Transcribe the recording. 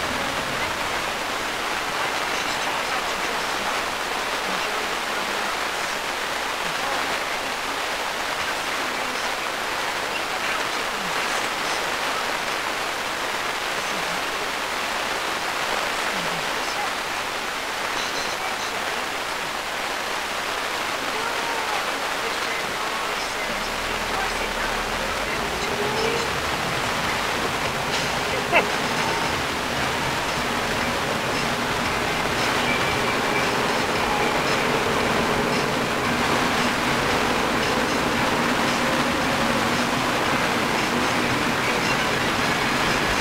(no speech)